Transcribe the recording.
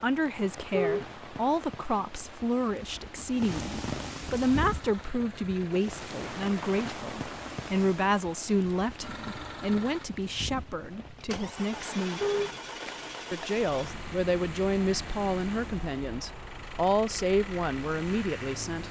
Under his care, all the crops flourished exceedingly, but the master proved to be wasteful and ungrateful, and Rubezahl soon left him and went to be shepherd to his next neighbor. At jail, where they would join Miss Paul and her companions. All save one were immediately sent